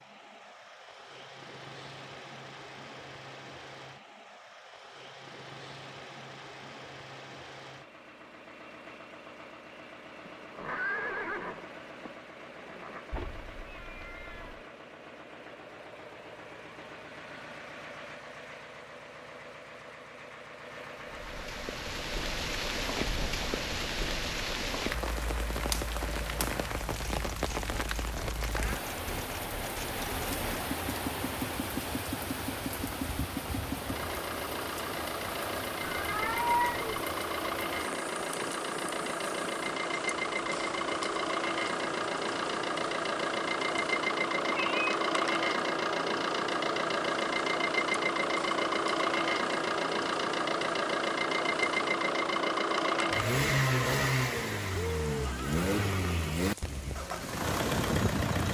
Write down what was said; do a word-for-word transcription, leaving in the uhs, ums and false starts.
(no speech)